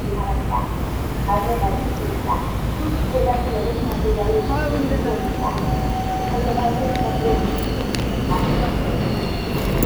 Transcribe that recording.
(no speech)